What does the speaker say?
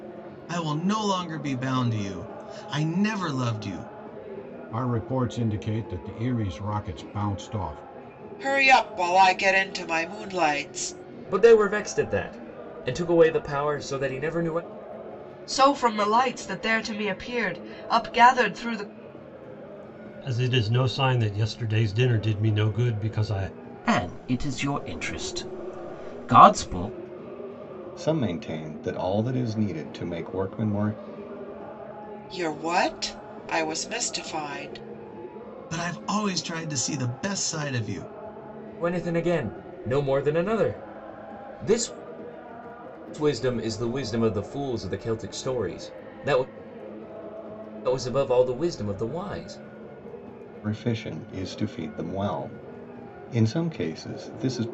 I will no longer be bound to you. I never loved you. Our reports indicate that the Erie's rockets bounced off. Hurry up while I get into my moonlights. But they were vexed at that, and took away the power so that he never knew it. So from the lights that there to me appeared, upgathered through the... As it is no sign that yesterday's dinner did me no good because I... And it is your interest. God's book. Some maintain that all that is needed to make workmen more... You're what? I was mystified. But I've always tried to see the best side of you. When and again, no more than another. This wisdom is the wisdom of the fools of the Celtic stories. That was above all the wisdom of the wise. Efficient is to feed them well. In some cases, this is